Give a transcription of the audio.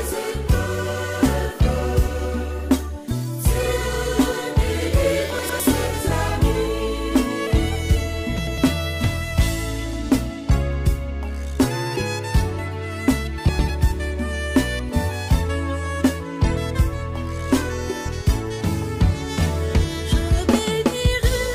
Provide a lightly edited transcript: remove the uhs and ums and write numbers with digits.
(no speech)